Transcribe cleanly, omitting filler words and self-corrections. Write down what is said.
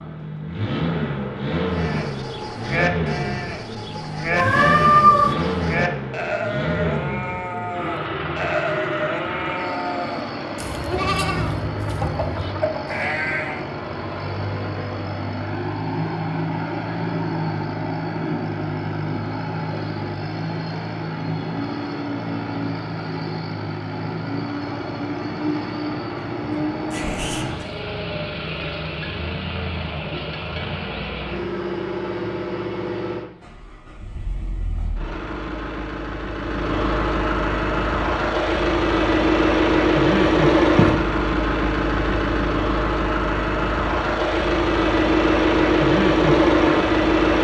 (no speech)